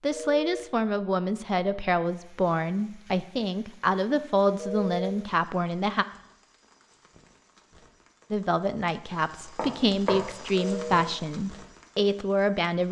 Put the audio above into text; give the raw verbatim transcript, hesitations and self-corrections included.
This latest form of women's head apparel was born, I think, out of the folds of the linen cap worn in the house. The velvet nightcaps became the extreme of fashion. Eighth wore a band of